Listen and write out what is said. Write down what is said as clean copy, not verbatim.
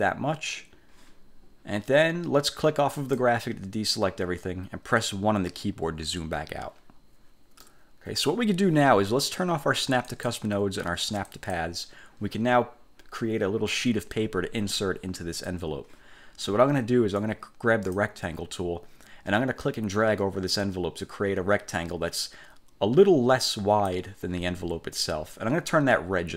that much. And then let's click off of the graphic to deselect everything and press 1 on the keyboard to zoom back out. Okay, so what we can do now is let's turn off our snap to custom nodes and our snap to paths. We can now create a little sheet of paper to insert into this envelope. So what I'm going to do is I'm going to grab the rectangle tool and I'm going to click and drag over this envelope to create a rectangle that's a little less wide than the envelope itself. And I'm going to turn that red